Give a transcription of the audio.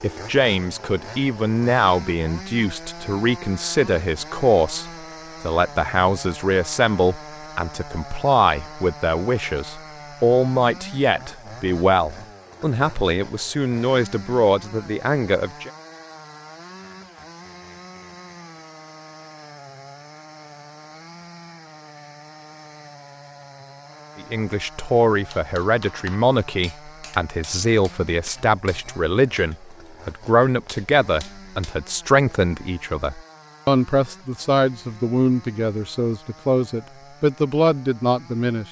If James could even now be induced to reconsider his course, to let the houses reassemble, and to comply with their wishes, all might yet be well. Unhappily, it was soon noised abroad that the anger of the English Tory for hereditary monarchy and his zeal for the established religion had grown up together and had strengthened each other. John pressed the sides of the wound together so as to close it, but the blood did not diminish.